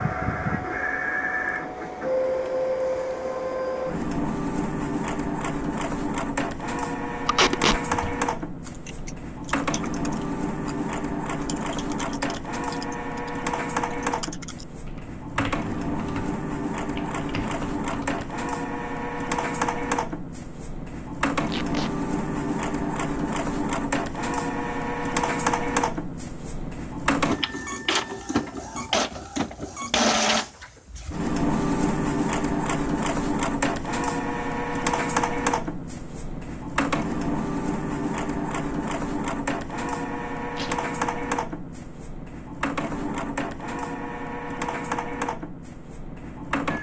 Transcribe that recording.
(no speech)